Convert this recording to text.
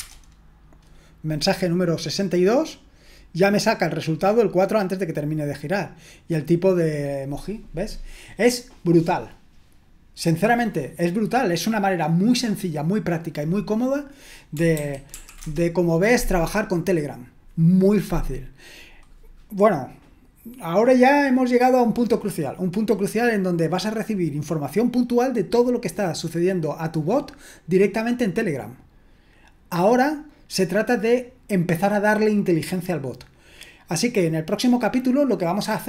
Mensaje número 62. Ya me saca el resultado el 4 antes de que termine de girar. Y el tipo de emoji, ¿ves? Es brutal. Sinceramente, es brutal. Es una manera muy sencilla, muy práctica y muy cómoda de como ves, trabajar con Telegram. Muy fácil. Bueno, ahora ya hemos llegado a un punto crucial en donde vas a recibir información puntual de todo lo que está sucediendo a tu bot directamente en Telegram. Ahora se trata de empezar a darle inteligencia al bot. Así que en el próximo capítulo lo que vamos a hacer